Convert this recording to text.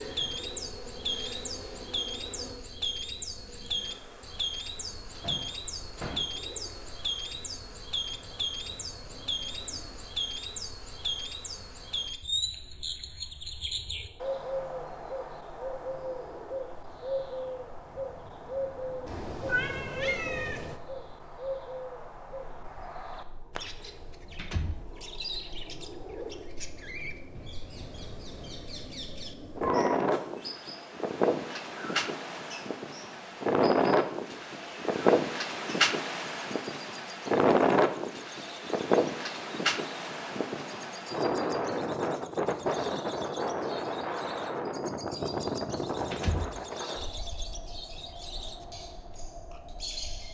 (no speech)